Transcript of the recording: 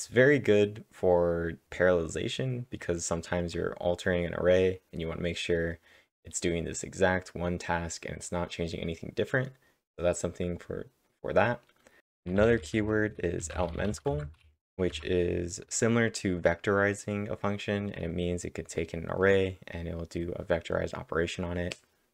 It's very good for parallelization because sometimes you're altering an array and you want to make sure it's doing this exact one task and it's not changing anything different. So that's something for that. Another keyword is elemental, which is similar to vectorizing a function, and it means it could take an array and it will do a vectorized operation on it.